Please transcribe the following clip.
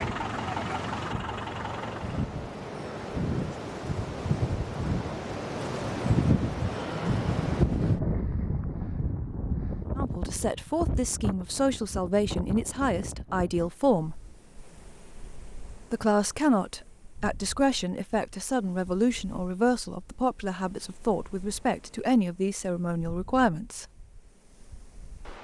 To set forth this scheme of social salvation in its highest ideal form. The class cannot, at discretion, effect a sudden revolution or reversal of the popular habits of thought with respect to any of these ceremonial requirements.